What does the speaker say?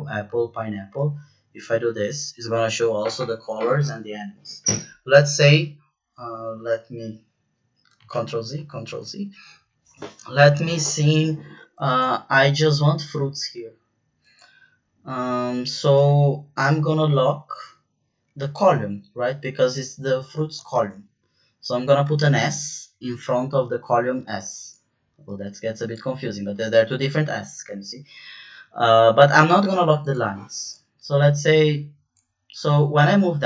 apple, pineapple. If I do this, it's gonna show also the colors and the animals. Let's say, let me Control Z. Let me see. I just want fruits here. So I'm gonna lock the column, right? Because it's the fruits column. So I'm gonna put an S in front of the column S. Well, that gets a bit confusing, but there are two different S, can you see? But I'm not gonna lock the lines. So let's say, so when I move